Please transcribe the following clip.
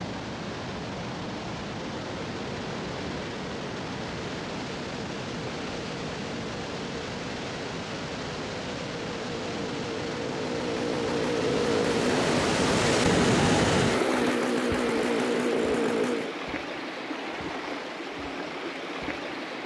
(no speech)